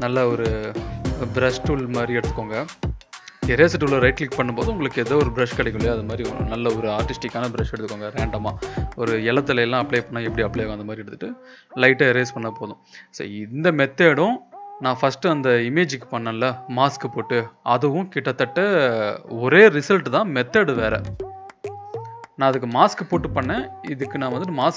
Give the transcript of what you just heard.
நல்ல ஒரு brush tool மாதிரி எடுத்துக்கோங்க. எரேசர் டூலில் ரைட் கிளிக் பண்ணும்போது உங்களுக்கு ஏதோ ஒரு ப்ரஷ் கிடைக்கும் இல்லையா, அது மாதிரி ஒரு நல்ல ஒரு ஆர்டிஸ்டிக்கான ப்ரஷ் எடுத்துக்கோங்க. ரேண்டமாக ஒரு இலத்திலெல்லாம் அப்ளை பண்ணால் எப்படி அப்ளை ஆகும் அந்த மாதிரி எடுத்துகிட்டு லைட்டாக எரேஸ் பண்ணால் போதும். ஸோ இந்த மெத்தேடும் நான் ஃபஸ்ட்டு அந்த இமேஜுக்கு பண்ணல மாஸ்க்கு போட்டு அதுவும் கிட்டத்தட்ட ஒரே ரிசல்ட் தான், மெத்தடு வேறு. நான் அதுக்கு மாஸ்க் போட்டு பண்ணேன், இதுக்கு நான் வந்துட்டு மாஸ்க்